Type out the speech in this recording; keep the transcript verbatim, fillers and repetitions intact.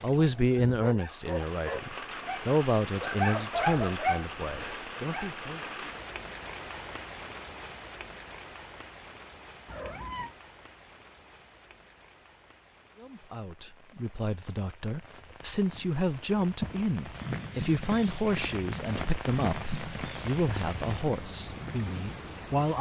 Always be in earnest in your writing. Go about it in a determined kind of way. Don't be fake. "Jump out," replied the doctor, "since you have jumped in. If you find horseshoes and pick them up, you will have a horse." While